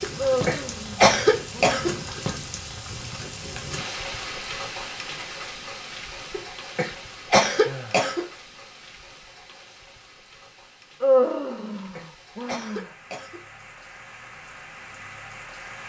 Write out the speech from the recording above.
(no speech)